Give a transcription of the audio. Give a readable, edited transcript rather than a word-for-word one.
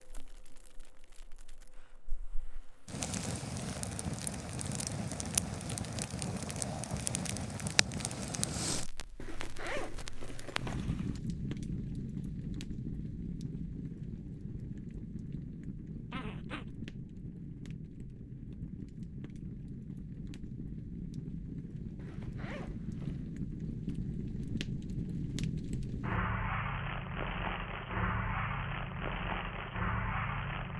(no speech)